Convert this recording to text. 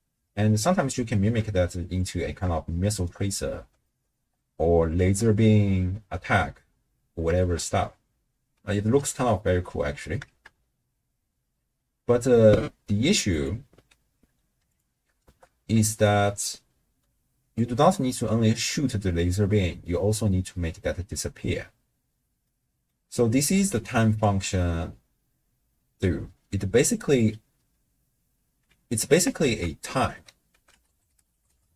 And sometimes you can mimic that into a kind of missile tracer or laser beam attack or whatever stuff. It looks kind of very cool actually. But the issue is that you do not need to only shoot the laser beam, you also need to make that disappear. So this is the time function do. It's basically a time.